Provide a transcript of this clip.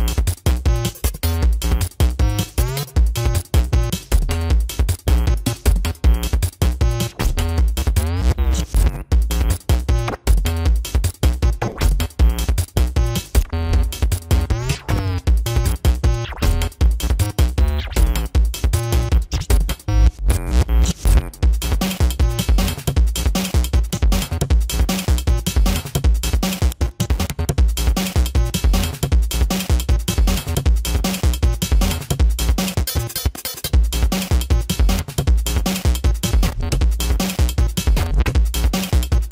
(no speech)